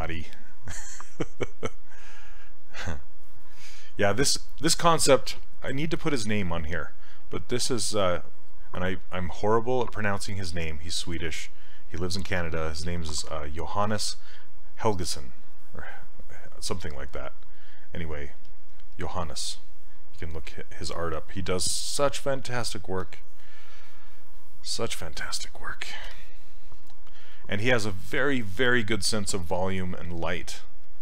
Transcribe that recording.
Yeah, this concept, I need to put his name on here, but this is and I'm horrible at pronouncing his name. He's Swedish, he lives in Canada. His name is Johannes Helgesson or something like that. Anyway, Johannes, you can look his art up. He does such fantastic work, and he has a very, very good sense of volume and light.